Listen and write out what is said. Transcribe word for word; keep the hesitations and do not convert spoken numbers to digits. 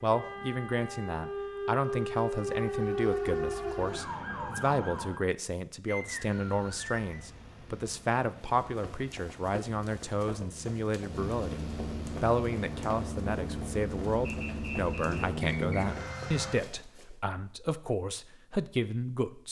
Well, even granting that, I don't think health has anything to do with goodness, of course. It's valuable to a great saint to be able to stand enormous strains, but this fad of popular preachers rising on their toes in simulated virility, bellowing that calisthenics would save the world? No, Bern, I can't go that. His debt, and, of course, had given goods.